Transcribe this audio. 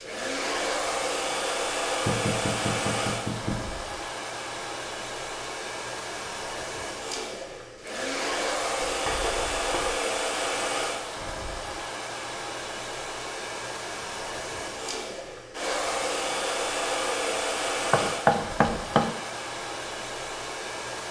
(no speech)